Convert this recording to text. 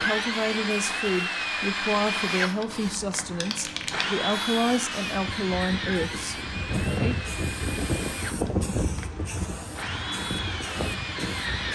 cultivated as food required for their healthy sustenance, the alkalized and alkaline earths. Okay.